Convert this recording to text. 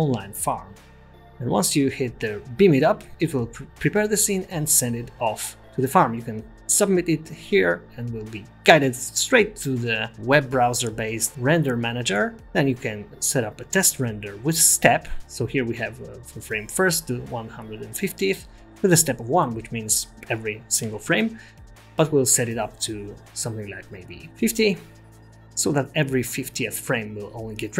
online farm. And once you hit the beam it up, it will prepare the scene and send it off to the farm. You can submit it here and will be guided straight to the web browser-based render manager. Then you can set up a test render with step. So here we have from frame first to 150th with a step of 1, which means every single frame, but we'll set it up to something like maybe 50, so that every 50th frame will only get